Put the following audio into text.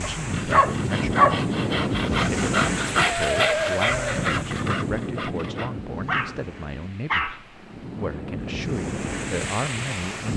French Garden. It remains to be told why my attention was directed towards Longbourn instead of my own neighbours, where I can assure you there are many